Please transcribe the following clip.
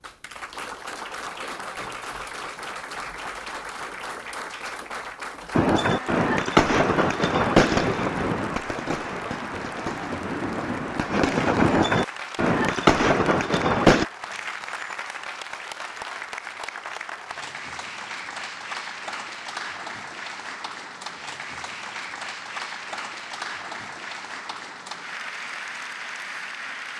(no speech)